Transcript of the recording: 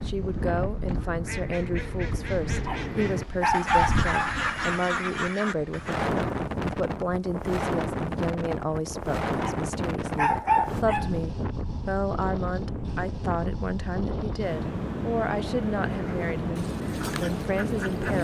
She would go and find Sir Andrew Ffoulkes first. He was Percy's best friend, and Marguerite remembered with what blind enthusiasm the young man always spoke of his mysterious leader. Loved me. Well, Armand, I thought at one time that he did, or I should not have married him. When France is in peril,